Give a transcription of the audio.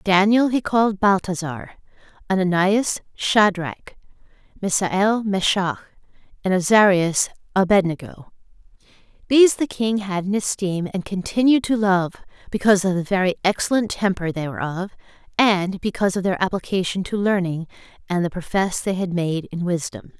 Daniel he called Balthazar, Ananias Shadrach, Misael Meshach, and Azarias Abednego. These the king had in esteem and continued to love, because of the very excellent temper they were of, and because of their application to learning and the profess they had made in wisdom.